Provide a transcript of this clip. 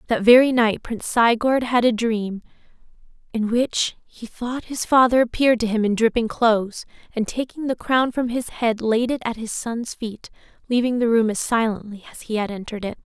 That very night Prince Sigurd had a dream, in which he thought his father appeared to him in dripping clothes, and taking the crown from his head laid it at his son's feet, leaving the room as silently as he had entered it.